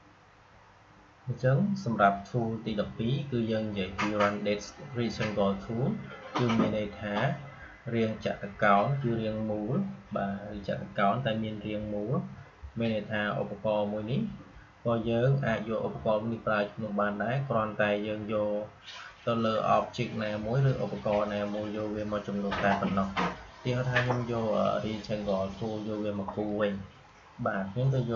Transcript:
Chẳng xâm rạp tool tí đập bí cứ dân dạy tí rounded rectangle tool cứ miền đây thá riêng chặt cáo cứ riêng mũ và chặt cáo tại miền riêng mũ miền đây thá opco mùi ní có dân vô opco ní phải nông bàn đáy còn tại dân vô tôi lơ object này mỗi rư opco này mua vô về một chung đồ ta phần nọ thì họ thay vô ở rectangle tool vô về một khu quỳnh và chúng tôi